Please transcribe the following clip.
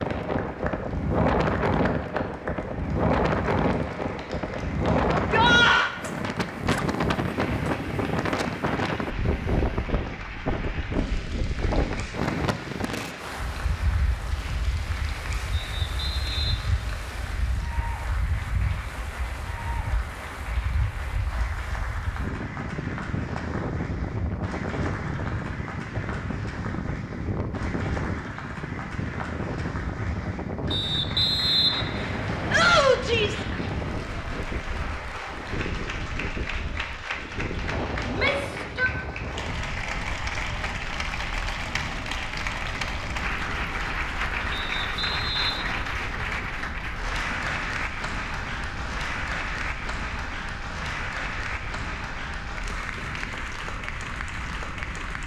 (no speech)